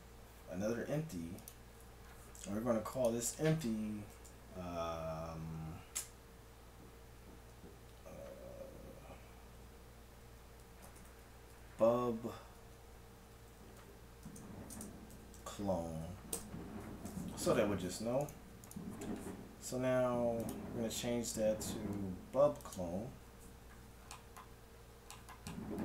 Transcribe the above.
another empty. And we're going to call this empty Bub clone, so that we just know. So now we're going to change that to Bub clone.